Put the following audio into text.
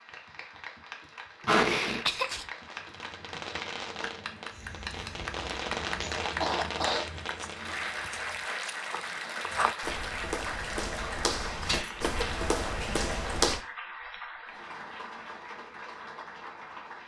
(no speech)